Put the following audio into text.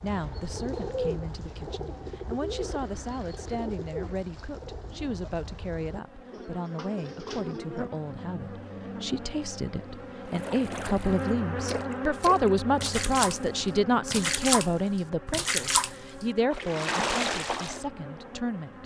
Now the servant came into the kitchen, and when she saw the salad standing there ready cooked, she was about to carry it up, but on the way, according to her old habit, she tasted it and ate a couple of leaves. Her father was much surprised that she did not seem to care about any of the princes. He therefore appointed a second tournament.